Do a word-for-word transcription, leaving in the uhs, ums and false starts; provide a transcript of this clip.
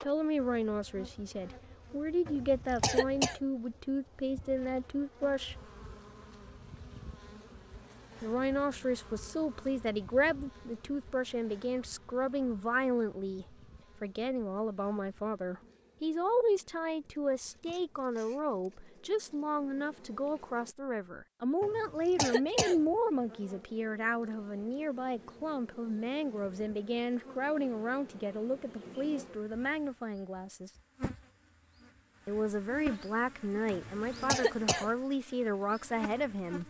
"Tell me, Rhinoceros," he said, "where did you get that fine tube with toothpaste and that toothbrush?" The Rhinoceros was so pleased that he grabbed the toothbrush and began scrubbing violently, forgetting all about my father. "He's always tied to a stake on a rope just long enough to go across the river." A moment later, many more monkeys appeared out of a nearby clump of mangroves and began crowding around to get a look at the fleas through the magnifying glasses. It was a very black night, and my father could hardly see the rocks ahead of him.